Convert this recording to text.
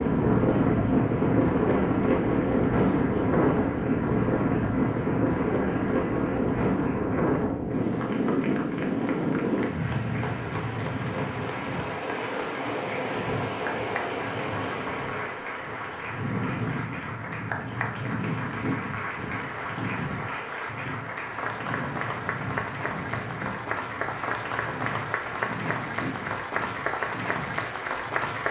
(no speech)